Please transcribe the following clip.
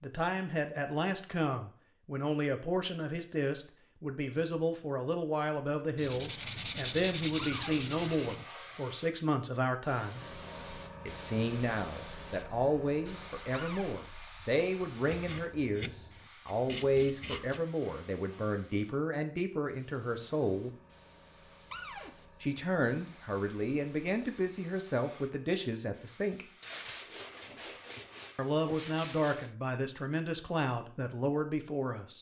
The time had at last come when only a portion of his disk would be visible for a little while above the hills, and then he would be seen no more for 6 months of our time. It seemed now that always, forevermore, they would ring in her ears. Always, forevermore, they would burn deeper and deeper into her soul. She turned hurriedly and began to busy herself with the dishes at the sink. Our love was now darkened by this tremendous cloud that lowered before us.